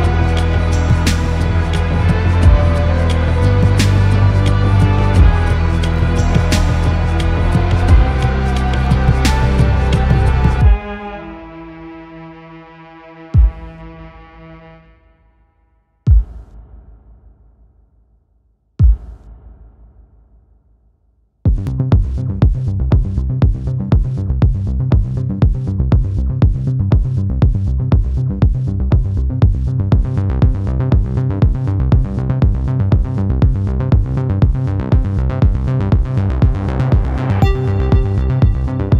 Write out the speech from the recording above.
(no speech)